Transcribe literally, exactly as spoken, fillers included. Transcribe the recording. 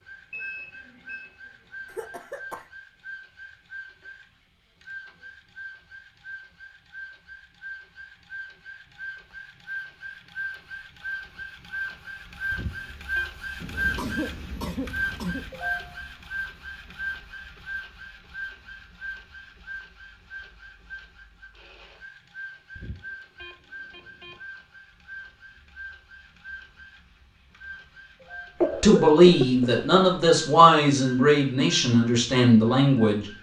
To believe that none of this wise and brave nation understand the language